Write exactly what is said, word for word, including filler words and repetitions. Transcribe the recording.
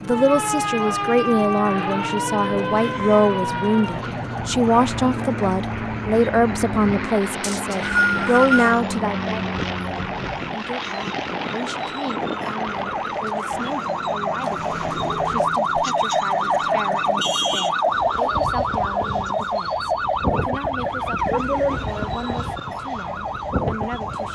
The little sister was greatly alarmed when she saw her white roe was wounded. She washed off the blood, laid herbs upon the place, and said, "Go now to thy bed and get back." When she came and found that there was no alive again, she stood petrified with terror and despair, laid herself down in one of the beds. Could not make herself one woman or one was too long, and another too